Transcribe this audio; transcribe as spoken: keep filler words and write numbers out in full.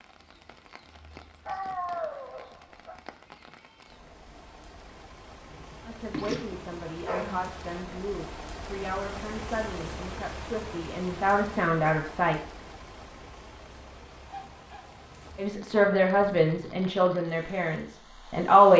After waking somebody, I watched them move. Three hours turned suddenly and crept swiftly and without a sound out of sight. Wives serve their husbands and children their parents, and always